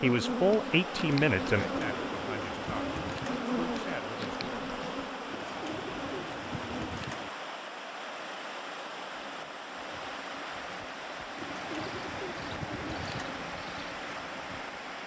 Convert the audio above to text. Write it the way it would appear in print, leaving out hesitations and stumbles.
He was full 18 minutes and